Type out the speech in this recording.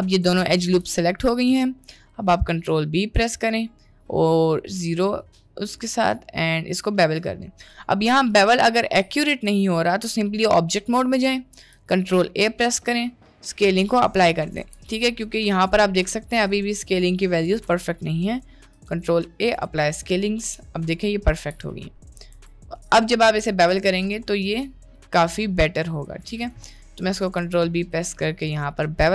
अब ये दोनों एज लूप सेलेक्ट हो गई हैं। अब आप कंट्रोल बी प्रेस करें और 0 उसके साथ एंड इसको बेवल कर दें। अब यहाँ बेवल अगर एक्यूरेट नहीं हो रहा तो सिंपली ऑब्जेक्ट मोड में जाएं, कंट्रोल ए प्रेस करें, स्केलिंग को अप्लाई कर दें, ठीक है, क्योंकि यहाँ पर आप देख सकते हैं अभी भी स्केलिंग की वैल्यूज़ परफेक्ट नहीं है। कंट्रोल ए अप्लाई स्केलिंग्स, अब देखें ये परफेक्ट हो गई। अब जब आप इसे बेवल करेंगे तो ये काफ़ी बेटर होगा, ठीक है। तो मैं इसको कंट्रोल बी प्रेस करके यहाँ पर बेवल